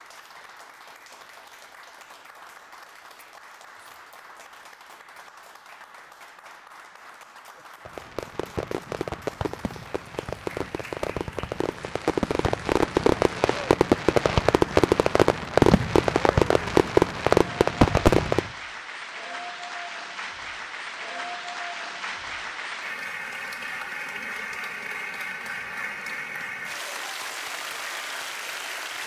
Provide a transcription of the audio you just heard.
(no speech)